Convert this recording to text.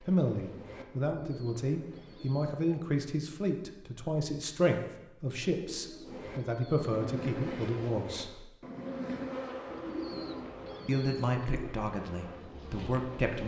Similarly, without difficulty, he might have increased his fleet to twice its strength of ships, but that he preferred to keep it what it was. Yielded my pick doggedly. The work kept